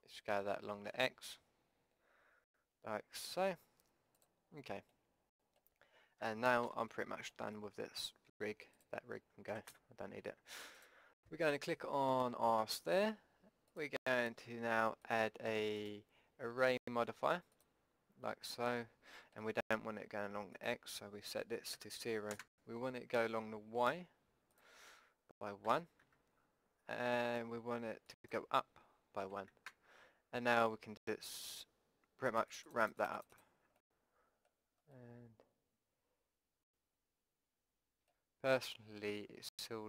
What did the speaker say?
scale that along the X, like so. Okay, and now I'm pretty much done with this rig. That rig can go, I don't need it. We're going to click on our stair. We're going to now add a array modifier, like so, and we don't want it going along the X, so we set this to 0. We want it to go along the Y by 1, and we want it to go up by 1, and now we can just pretty much ramp that up. And personally, it still